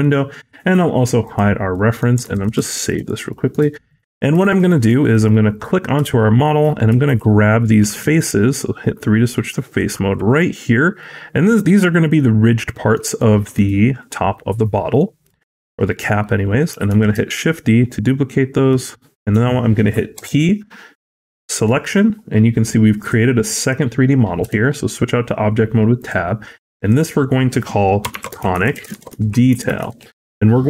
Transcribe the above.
window, and I'll also hide our reference, and I'll just save this real quickly. And what I'm going to do is I'm going to click onto our model, and I'm going to grab these faces. So hit 3 to switch to face mode right here. And these are going to be the ridged parts of the top of the bottle, or the cap anyways. And I'm going to hit Shift D to duplicate those. And now I'm going to hit P, selection, and you can see we've created a second 3D model here. So switch out to object mode with tab. And this we're going to call conic detail. And we're going